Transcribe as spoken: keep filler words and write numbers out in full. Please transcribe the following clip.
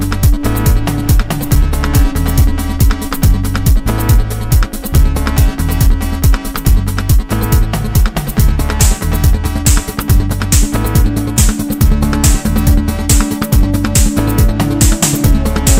(no speech)